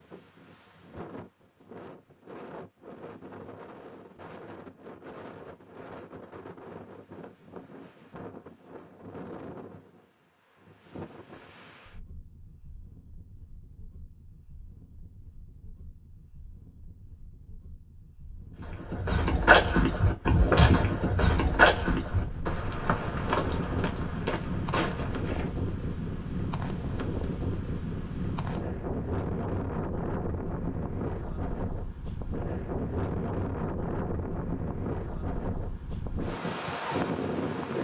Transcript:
(no speech)